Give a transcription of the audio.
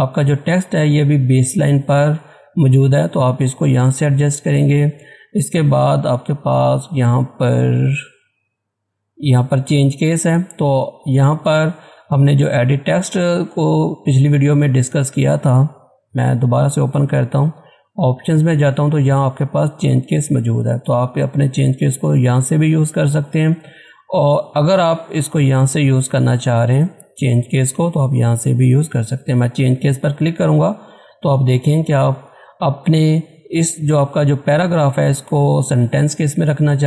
आपका जो टेक्स्ट है ये भी बेसलाइन पर मौजूद है, तो आप इसको यहाँ से एडजस्ट करेंगे। इसके बाद आपके पास यहाँ पर चेंज केस है, तो यहाँ पर हमने जो एडिट टेक्स्ट को पिछली वीडियो में डिस्कस किया था, मैं दोबारा से ओपन करता हूँ, ऑप्शंस में जाता हूँ तो यहाँ आपके पास चेंज केस मौजूद है। तो आप अपने चेंज केस को यहाँ से भी यूज़ कर सकते हैं, और अगर आप इसको यहाँ से यूज़ करना चाह रहे हैं चेंज केस को, तो आप यहाँ से भी यूज़ कर सकते हैं। मैं चेंज केस पर क्लिक करूँगा तो आप देखें कि आप अपने इस जो आपका जो पैराग्राफ है इसको सेंटेंस केस में रखना चाहिए।